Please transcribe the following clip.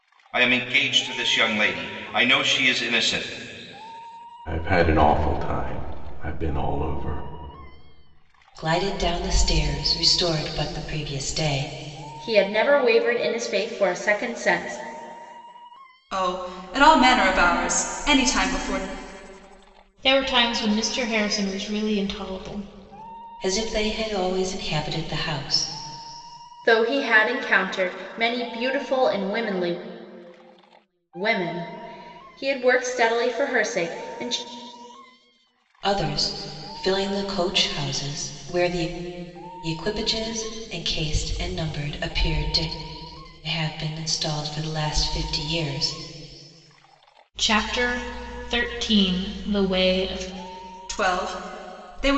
I am engaged to this young lady. I know she is innocent. I've had an awful time. I've been all over. Glided down the stairs, restored but the previous day. He had never wavered in his faith for a second since. Oh, at all manner of hours, any time before. There were times when Mr. Harrison was really intolerable. As if they had always inhabited the house. Though he had encountered many beautiful and womanly women, he had worked steadily for her sake, and others filling the coach houses where the equipages, encased and numbered, appeared to have been installed for the last 50 years. Chapter 13. The Way of 12.